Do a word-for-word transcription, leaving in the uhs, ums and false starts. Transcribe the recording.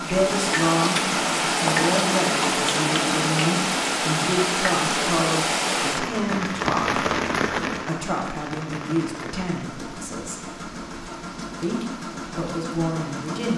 Get this long and roll back and deep trough called a tin trough. A trough having been used for tanning purposes. Wheat, what was born in Virginia,